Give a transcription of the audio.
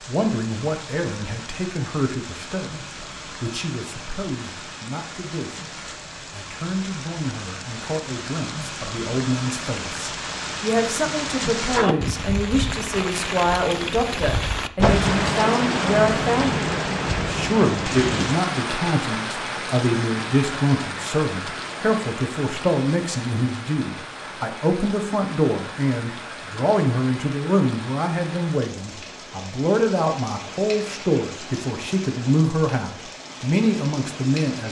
wondering what errand had taken her to the study, which she was supposed not to visit. I turned to join her and caught a glimpse of the old man's face. You have something to propose, and you wish to see the squire or the doctor, and you're to be found where I found you. Surely it was not the countenance of a mere disgruntled servant, careful to forestall Nixon in his duty. I opened the front door and, drawing her into the room where I had been waiting, I blurted out my whole story before she could remove her hat. Many amongst the men